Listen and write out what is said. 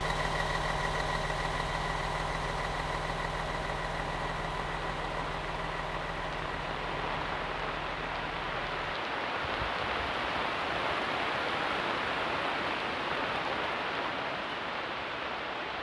(no speech)